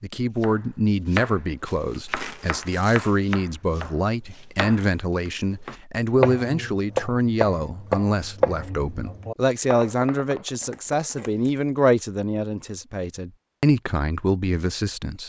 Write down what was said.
The keyboard need never be closed, as the ivory needs both light and ventilation and will eventually turn yellow unless left open. Alexei Alexandrovich's success had been even greater than he had anticipated. Any kind will be of assistance.